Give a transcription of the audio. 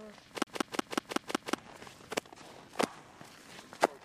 (no speech)